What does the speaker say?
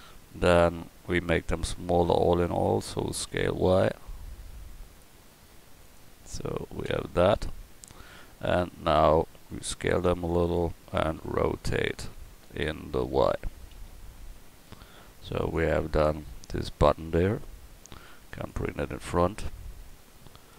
Then we make them smaller all in all, so scale Y. So we have that. And now we scale them a little and rotate in the Y. So we have done this button there. Can bring it in front.